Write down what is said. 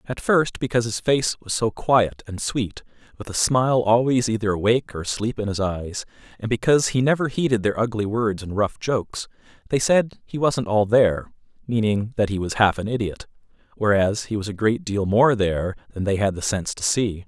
At first, because his face was so quiet and sweet, with a smile always either awake or asleep in his eyes, and because he never heeded their ugly words and rough jokes, they said he wasn't all there, meaning that he was half an idiot, whereas he was a great deal more there than they had the sense to see.